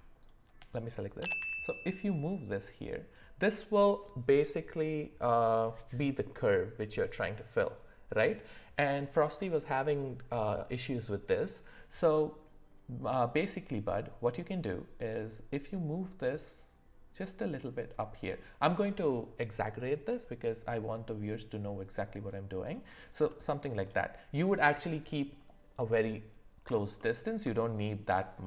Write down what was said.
Let me select this. So if you move this here, this will basically be the curve which you're trying to fill, right? And Frosty was having issues with this. So basically, Bud, what you can do is if you move this just a little bit up here, I'm going to exaggerate this because I want the viewers to know exactly what I'm doing. So something like that. You would actually keep a very close distance. You don't need that